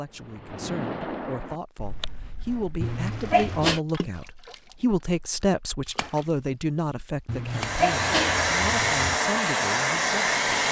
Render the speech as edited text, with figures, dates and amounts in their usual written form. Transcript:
intellectually concerned or thoughtful, he will be actively on the lookout. He will take steps which, although they do not affect the campaign, modify in some degree his subsequent